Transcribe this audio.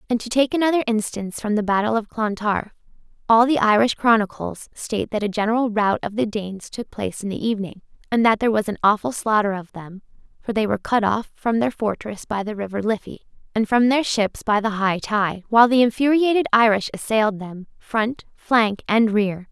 And to take another instance from the Battle of Clontarf, all the Irish chronicles state that a general rout of the Danes took place in the evening, and that there was an awful slaughter of them, for they were cut off from their fortress by the river Liffey, and from their ships by the high tide, while the infuriated Irish assailed them, front, flank, and rear.